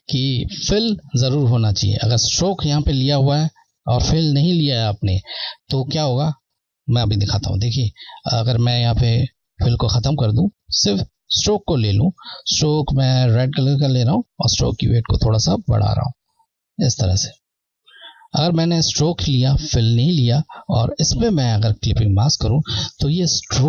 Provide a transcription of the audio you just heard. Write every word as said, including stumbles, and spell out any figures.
कि फिल ज़रूर होना चाहिए। अगर स्ट्रोक यहाँ पे लिया हुआ है और फिल नहीं लिया है आपने तो क्या होगा, मैं अभी दिखाता हूँ। देखिए अगर मैं यहाँ पे फिल को ख़त्म कर दूँ, सिर्फ स्ट्रोक को ले लूँ, स्ट्रोक मैं रेड कलर का ले रहा हूँ और स्ट्रोक की वेट को थोड़ा सा बढ़ा रहा हूँ इस तरह से। अगर मैंने स्ट्रोक लिया, फिल नहीं लिया और इसमें मैं अगर क्लिपिंग मास्क करूँ तो ये स्ट्रोक